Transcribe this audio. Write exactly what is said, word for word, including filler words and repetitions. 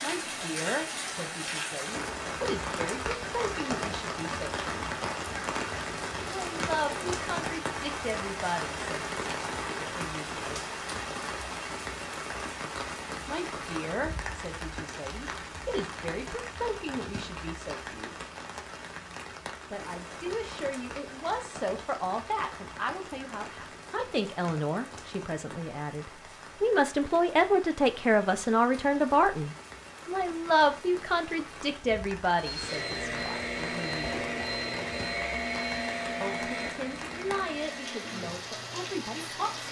right here, what did you say? That is very good thinking that you should do such things. Oh, love, we contradict everybody, said the teacher. My dear, said teacher Sadie, it is very provoking that we should be so cute. But I do assure you it was so for all that, and I will tell you how. I think, Eleanor, she presently added, we must employ Edward to take care of us in our return to Barton. My love, you contradict everybody, said his wife. Don't pretend to deny it, because you know it's what everybody talks